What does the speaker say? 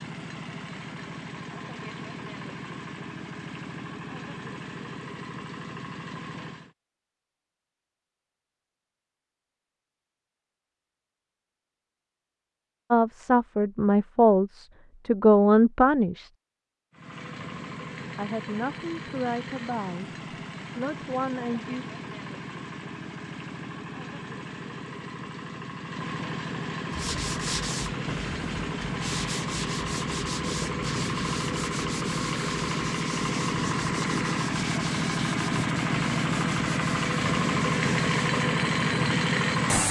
I've suffered my faults to go unpunished. I had nothing to write about, not one idea.